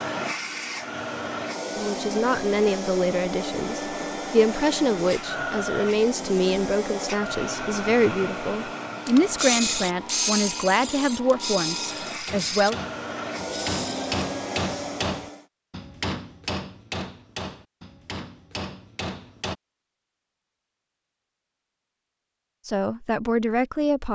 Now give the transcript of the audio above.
which is not in any of the later editions, the impression of which, as it remains to me in broken snatches, is very beautiful. In this grand plant, one is glad to have dwarf ones, as well. So that bore directly upon